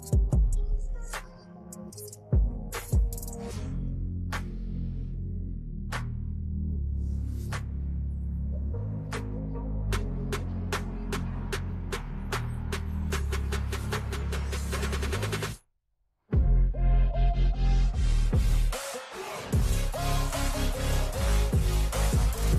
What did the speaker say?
(no speech)